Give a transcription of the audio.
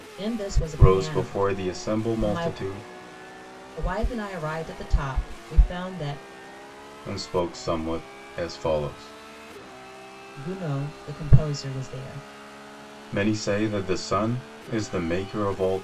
rose before the assembled multitude. My wife and I arrived at the top. We found that, and spoke somewhat as follows. Gounod, the composer, was there. Many say that the sun is the maker of all